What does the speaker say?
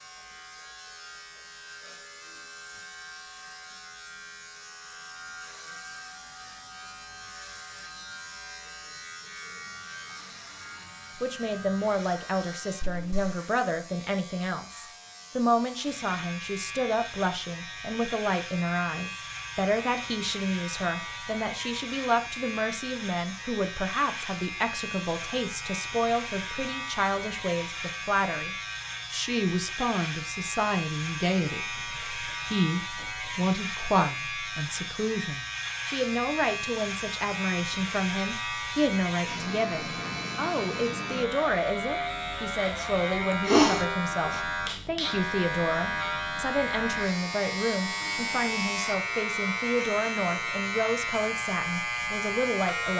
which made them more like elder sister and younger brother than anything else. The moment she saw him she stood up blushing and with a light in her eyes. Better that he should amuse her than that she should be left to the mercy of men who would perhaps have the execrable taste to spoil her pretty childish ways with flattery. She was fond of society and gaiety. He wanted quiet and seclusion. She had no right to win such admiration from him. He had no right to give it. "Oh, it's Theodora, is it?" he said slowly when he recovered himself. "Thank you, Theodora." Sudden entering the bright room and finding himself facing Theodora North in rose-colored satin was a little like